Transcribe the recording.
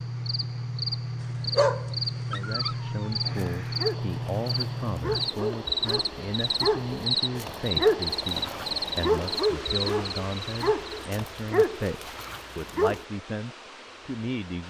Rex showed Cole see all his problems will express inevitably into his face they see, and left the Imperial Godhead answering face with like defense. To me, these